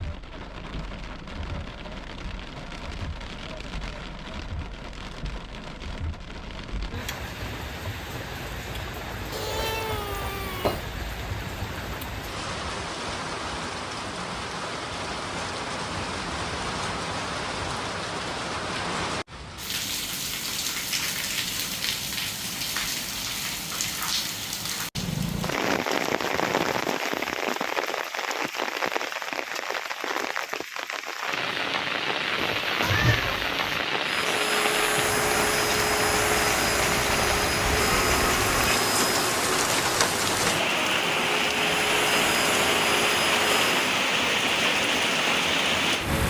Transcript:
(no speech)